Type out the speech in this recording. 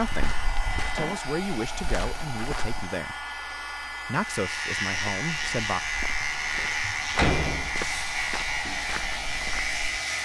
Nothing. Tell us where you wish to go, and we will take you there. Naxos is my home, said Bach.